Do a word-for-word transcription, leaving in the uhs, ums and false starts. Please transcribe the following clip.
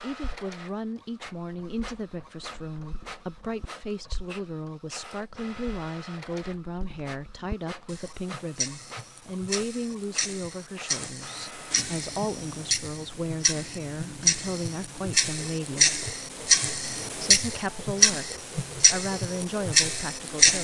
Edith would run each morning into the breakfast room, a bright-faced little girl with sparkling blue eyes and golden brown hair tied up with a pink ribbon and waving loosely over her shoulders, as all English girls wear their hair until they are quite young ladies. So it's a capital work, a rather enjoyable practical joke.